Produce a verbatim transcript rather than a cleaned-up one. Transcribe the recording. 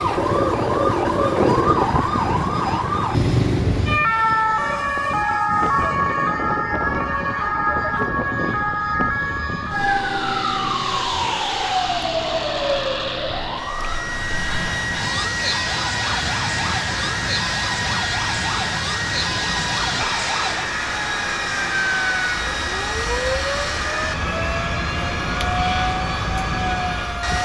(no speech)